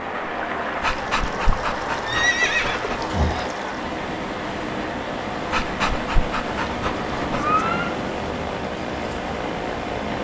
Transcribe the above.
(no speech)